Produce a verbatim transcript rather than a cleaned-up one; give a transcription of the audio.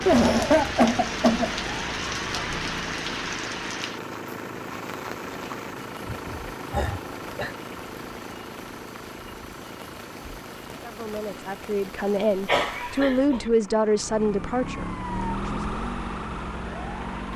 Several minutes after he'd come in, to allude to his daughter's sudden departure.